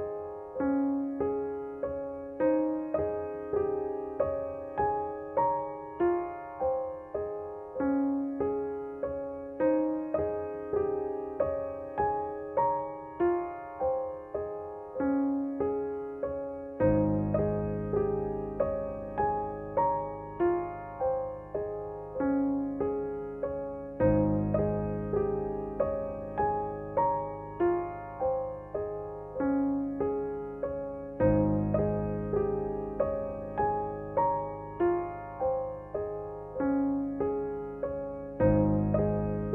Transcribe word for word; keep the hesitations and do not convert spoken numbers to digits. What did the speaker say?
(no speech)